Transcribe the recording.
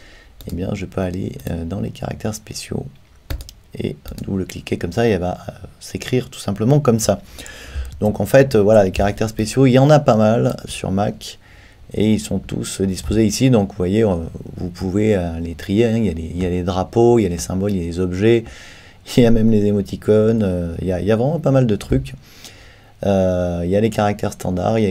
eh bien je peux aller dans les caractères spéciaux et double-cliquer comme ça et elle va s'écrire tout simplement comme ça. Donc en fait, voilà, les caractères spéciaux, il y en a pas mal sur Mac et ils sont tous disposés ici. Donc vous voyez, vous pouvez les trier, hein. Il y a les drapeaux, il y a les symboles, il y a les objets, il y a même les émoticônes, il y a vraiment pas mal de trucs. Il y a les caractères standards, il y a